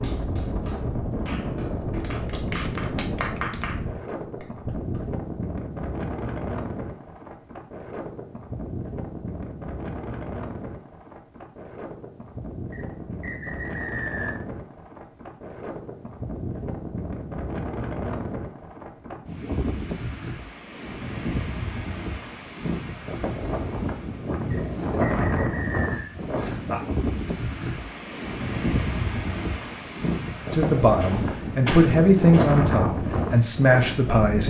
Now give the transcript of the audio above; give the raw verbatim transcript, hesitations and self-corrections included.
At the bottom and put heavy things on top and smash the pies